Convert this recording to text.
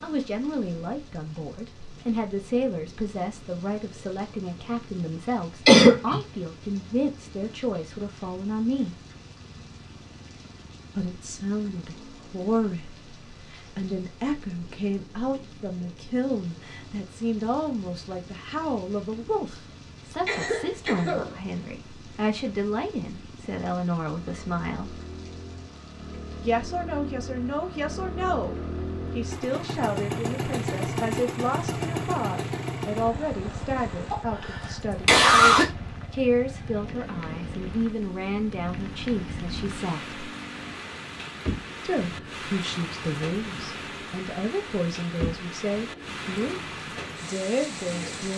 It was generally liked on board, and had the sailors possessed the right of selecting a captain themselves, I feel convinced their choice would have fallen on me. But it sounded horrid, and an echo came out from the kiln that seemed almost like the howl of a wolf. Such a sister-in-law, Henry, I should delight in, said Eleanor with a smile. Yes or no, yes or no, yes or no, he still shouted when the princess, as if lost in her thought, had already staggered out of the study. Tears filled her eyes and even ran down her cheeks as she sat. Dirk, who shoots the wolves, and other boys and girls would say, look, there goes